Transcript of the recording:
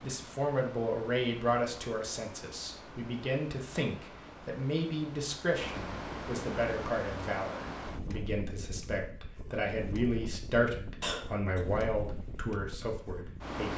This formidable array brought us to our senses. We began to think that maybe discretion was the better part of valor, and began to suspect that I had really started on my wild tour southward,